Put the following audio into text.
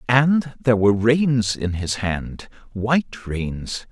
And there were reins in his hand, white reins,